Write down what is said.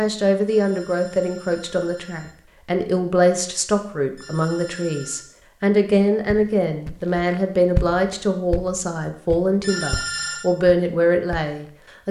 pushed over the undergrowth that encroached on the track, an ill-blazed stock route among the trees, and again the man had been obliged to haul aside fallen timber or burn it where it lay,